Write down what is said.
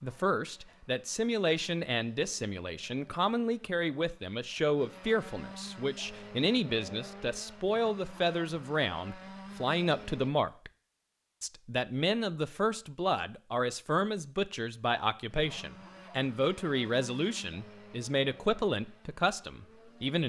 The first, that simulation and dissimulation commonly carry with them a show of fearfulness, which, in any business, doth spoil the feathers of round, flying up to the mark. That men of the first blood are as firm as butchers by occupation, and votary resolution is made equivalent to custom, even